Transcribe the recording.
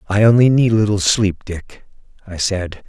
"I only need a little sleep, Dick," I said.